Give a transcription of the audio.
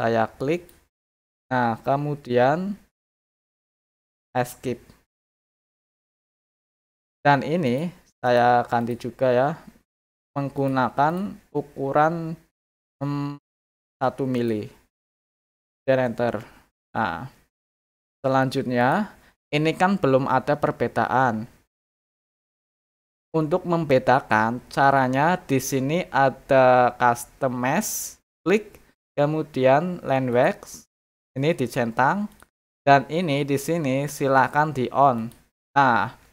Saya klik. Nah, kemudian escape. Dan ini saya ganti juga ya, menggunakan ukuran 1 mili. Dan enter. Nah, selanjutnya ini kan belum ada perbedaan. Untuk membedakan caranya di sini ada customize, klik, kemudian language, ini dicentang, dan ini di sini silakan di on. Nah,